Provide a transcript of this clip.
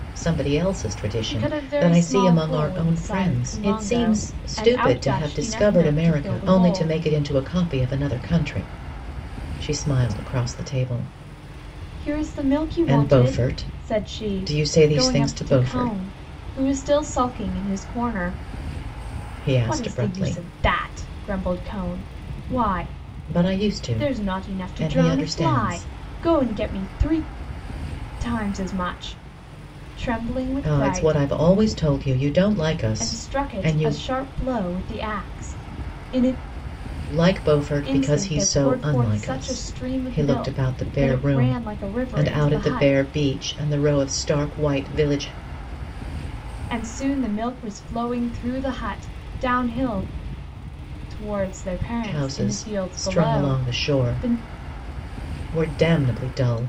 somebody else's tradition that I see among our own friends. It seems stupid to have discovered America only to make it into a copy of another country. She smiled across the table. Here is the milk you wanted, and Beaufort, said she. Do you say these things to Beaufort? Who was still sulking in his corner. He asked abruptly. What is the use of that? Grumbled Cone. Why? But I used to. There's not enough to drown a fly. Go and get me 3 times as much. Trembling with pride. It's what I've always told you. You don't like us. And struck it a sharp blow with the axe. In it, like Beaufort because he's so unlike us. He looked about the bare room like and out at the bare beach and the row of stark white village. And soon the milk was flowing through the hut, downhill towards their parents' houses in the fields strung below. Along the shore were damnably dull.